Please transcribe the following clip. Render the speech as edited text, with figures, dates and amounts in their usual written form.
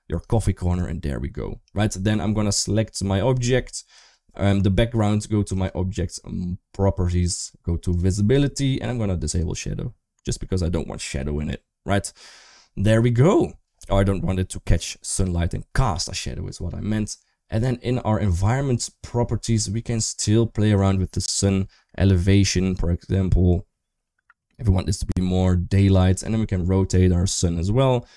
your coffee corner, and there we go, right? Then I'm gonna select my object, the background, go to my object properties, go to visibility, and I'm gonna disable shadow just because I don't want shadow in it, right? There we go. Oh, I don't want it to catch sunlight and cast a shadow is what I meant. And then in our environment properties, we can still play around with the sun elevation, for example, if we want this to be more daylight, and then we can rotate our sun as well.